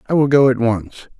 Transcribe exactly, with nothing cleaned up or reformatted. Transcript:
I will go at once.